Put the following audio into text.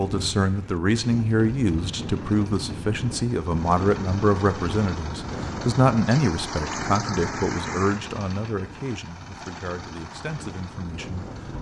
will discern that the reasoning here used to prove the sufficiency of a moderate number of representatives does not in any respect contradict what was urged on another occasion with regard to the extensive information